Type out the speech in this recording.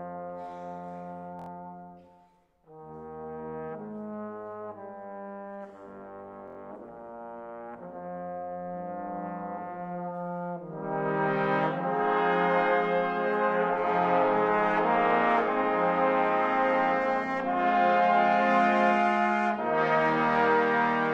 (no speech)